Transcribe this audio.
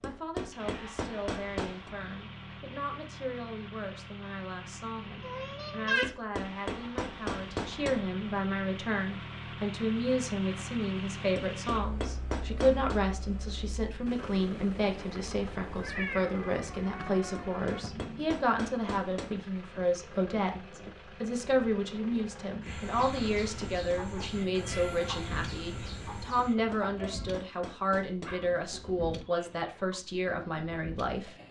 My father's health is still very infirm, but not materially worse than when I last saw him, and I was glad I had it in my power to cheer him by my return, and to amuse him with singing his favorite songs. She could not rest until she sent for McLean and begged him to save Freckles from further risk in that place of horrors. He had got into the habit of thinking of her as Odette, a discovery which had amused him. In all the years together, which he made so rich and happy, Tom never understood how hard and bitter a school was that first year of my married life.